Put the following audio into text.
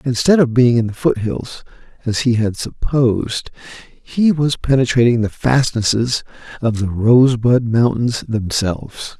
Instead of being in the foothills, as he had supposed, he was penetrating the fastnesses of the Rosebud Mountains themselves.